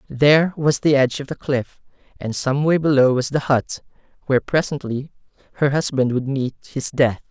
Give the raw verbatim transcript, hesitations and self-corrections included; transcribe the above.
There was the edge of the cliff, and somewhere below was the hut, where presently her husband would meet his death.